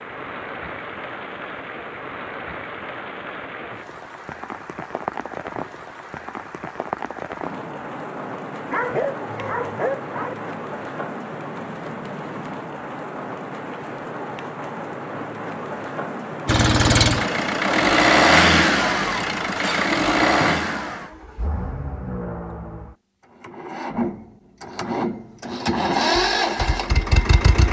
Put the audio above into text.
(no speech)